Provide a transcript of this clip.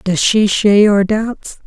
Does she share your doubts?